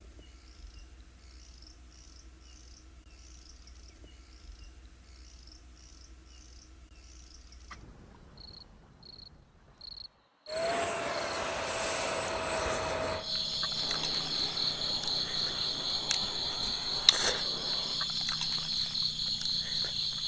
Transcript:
(no speech)